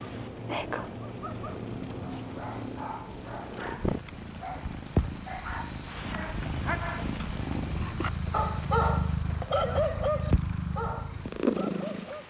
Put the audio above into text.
Ecco.